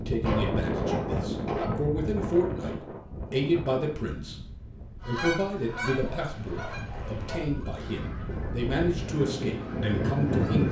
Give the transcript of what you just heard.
taking advantage of this, for within a fortnight, aided by the prince, and provided with a passport obtained by him, they managed to escape and come to England.